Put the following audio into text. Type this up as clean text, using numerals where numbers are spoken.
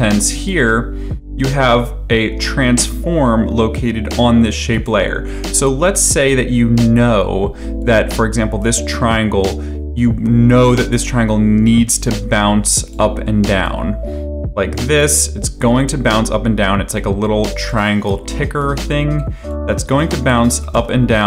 Hence here, you have a transform located on this shape layer. So let's say that you know that, for example, this triangle, you know that this triangle needs to bounce up and down. Like this, it's going to bounce up and down. It's like a little triangle ticker thing that's going to bounce up and down